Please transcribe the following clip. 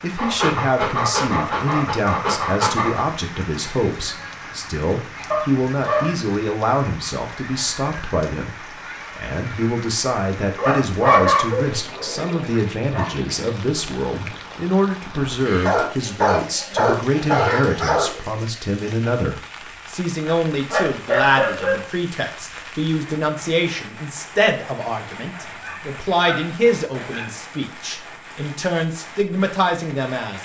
If he should have conceived any doubts as to the object of his hopes, still he will not easily allow himself to be stopped by them, and he will decide that it is wise to risk some of the advantages of this world in order to preserve his rights to the great inheritance promised him in another. Seizing only too gladly of the pretext to use denunciation instead of argument, replied in his opening speech, in turn stigmatizing them as